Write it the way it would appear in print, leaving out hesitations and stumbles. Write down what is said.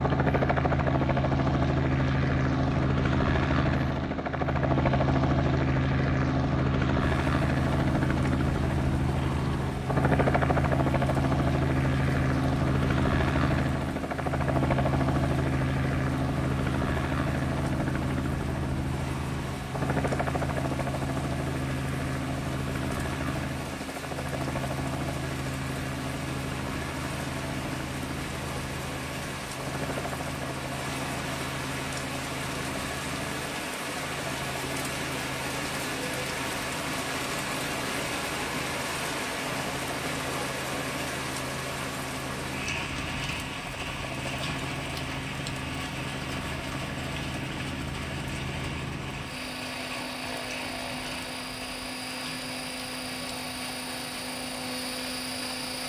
(no speech)